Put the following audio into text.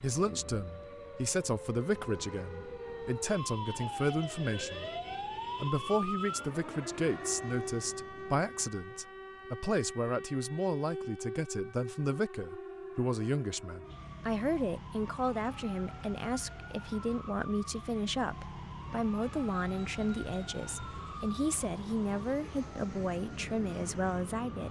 His lunch done, he set off for the vicarage again, intent on getting further information, and before he reached the vicarage gates noticed, by accident, a place whereat he was more likely to get it than from the vicar, who was a youngish man. I heard it and called after him and asked if he didn't want me to finish up. I mowed the lawn and trimmed the edges, and he said he never had a boy trim it as well as I did.